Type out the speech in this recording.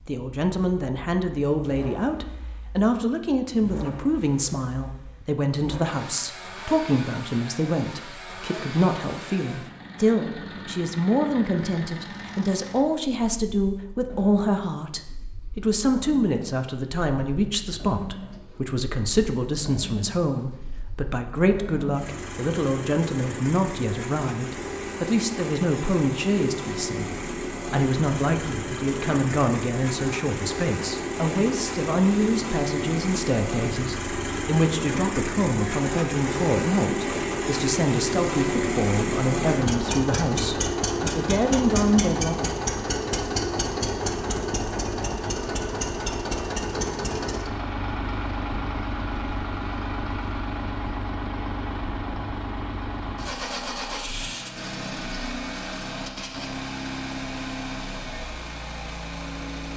The old gentleman then handed the old lady out, and after looking at him with an approving smile, they went into the house, talking about him as they went. Kit could not help feeling, still she is more than contented, and does all she has to do with all her heart. It was some 2 minutes after the time when he reached the spot, which was a considerable distance from his home, but by great good luck the little old gentleman had not yet arrived. At least there was no pony chaise to be seen, and it was not likely that he had come and gone again in so short a space. A waste of unused passages and staircases, in which to drop a comb upon a bedroom floor at night is to send a stealthy footfall on an errand through the house. But the daring Don Dedlock